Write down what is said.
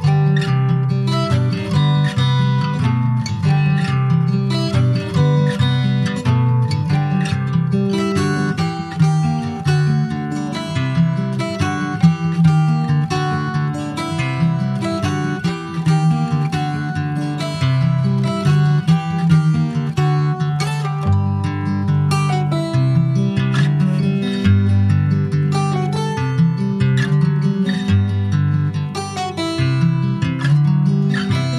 (no speech)